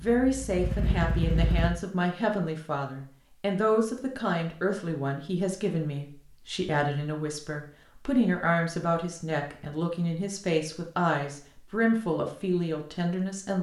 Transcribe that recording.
very safe and happy in the hands of my heavenly Father, and those of the kind earthly one he has given me," she added in a whisper, putting her arms about his neck and looking in his face with eyes brimful of filial tenderness and